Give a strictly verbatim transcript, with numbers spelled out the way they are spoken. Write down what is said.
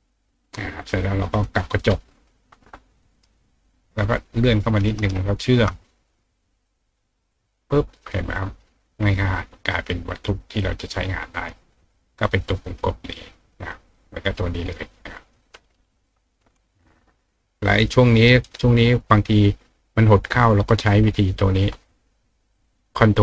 เสร็จแล้วเราก็กลับกระจกแล้วก็เลื่อนเข้ามานิดนึงแล้วก็เชื่อมปุ๊บเห็นไหมครับง่ายๆกลายเป็นวัตถุที่เราจะใช้งานได้ก็เป็นตัววงกลมนี้นะแล้วก็ตัวนี้เลยนะครับและช่วงนี้ช่วงนี้บางทีมันหดเข้าเราก็ใช้วิธีตัวนี้คอนโทร